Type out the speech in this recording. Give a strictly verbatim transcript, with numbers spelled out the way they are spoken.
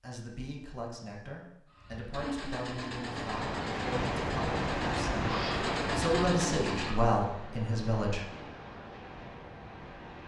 As the bee collects nectar and departs without leaving the flower, so let a sage dwell in his village.